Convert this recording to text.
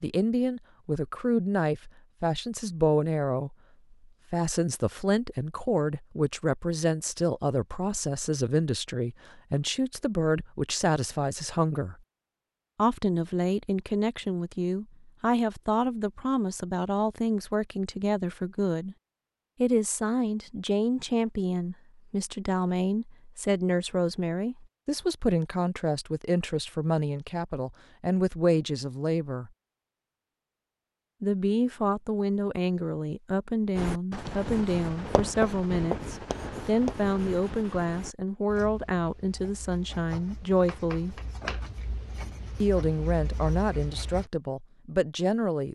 The Indian, with a crude knife, fashions his bow and arrow, fastens the flint and cord, which represents still other processes of industry, and shoots the bird which satisfies his hunger. Often of late, in connection with you, I have thought of the promise about all things working together for good. It is signed Jane Champion, Mr. Dalmain, said Nurse Rosemary. This was put in contrast with interest for money and capital, and with wages of labor. The bee fought the window angrily, up and down, for several minutes, then found the open glass and whirled out into the sunshine joyfully. Yielding rent are not indestructible, but generally